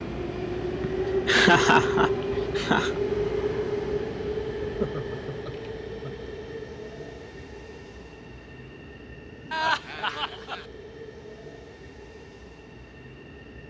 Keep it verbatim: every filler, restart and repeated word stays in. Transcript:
(no speech)